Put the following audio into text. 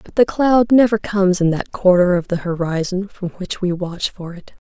but the cloud never comes in that quarter of the horizon from which we watch for it.